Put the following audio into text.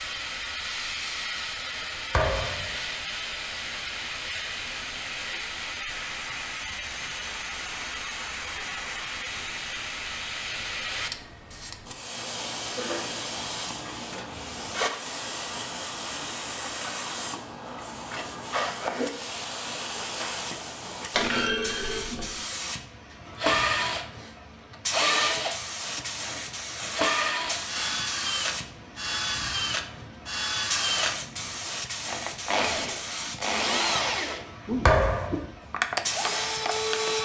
Ooh.